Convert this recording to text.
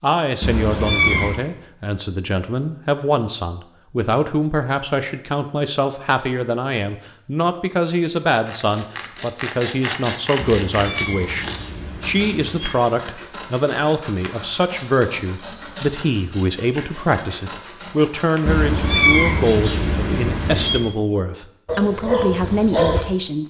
"I, Señor Don Quixote," answered the gentleman, "have one son, without whom perhaps I should count myself happier than I am, not because he is a bad son, but because he is not so good as I could wish. She is the product of an alchemy of such virtue that he who is able to practice it will turn her into pure gold of inestimable worth." "And will probably have many invitations."